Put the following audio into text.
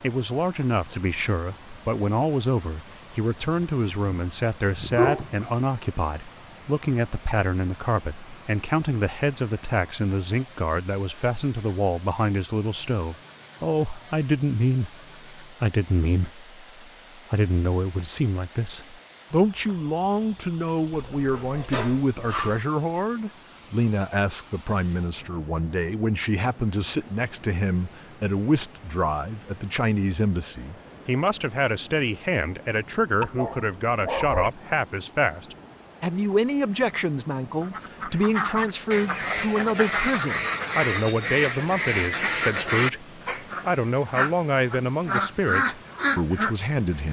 It was large enough to be sure, but when all was over, he returned to his room and sat there sad and unoccupied, looking at the pattern in the carpet, and counting the heads of the tacks in the zinc guard that was fastened to the wall behind his little stove. "Oh, I didn't mean. I didn't know it would seem like this." "Don't you long to know what we are going to do with our treasure hoard?" Lena asked the Prime Minister one day when she happened to sit next to him at a whist drive at the Chinese embassy. He must have had a steady hand at a trigger who could have got a shot off half as fast. "Have you any objections, Mankell, to being transferred to another prison?" "I don't know what day of the month it is," said Scrooge. "I don't know how long I have been among the spirits," which was handed him.